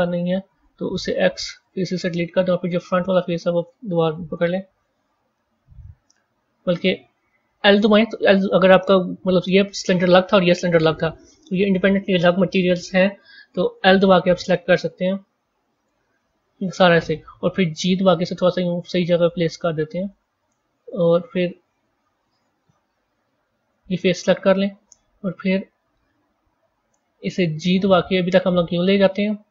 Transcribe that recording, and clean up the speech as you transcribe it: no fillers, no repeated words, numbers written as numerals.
नहीं है तो उसे एक्स फेसेस से डिलीट कर दो और फिर जो फ्रंट वाला फेस है वो दोबारा पकड़ लें। बल्कि एल दबाएं तो एल, अगर आपका मतलब ये सिलेंडर अलग था और ये सिलेंडर अलग था तो ये इंडिपेंडेंटली अलग मटेरियल्स हैं, तो एल दबा के आप सिलेक्ट कर सकते हैं सारा ऐसे, और फिर जी दबा के से थोड़ा सा सही जगह प्लेस कर देते हैं और फिर ये फेस सेलेक्ट कर लें और फिर इसे जी दबा के अभी तक हम लोग क्यों ले जाते हैं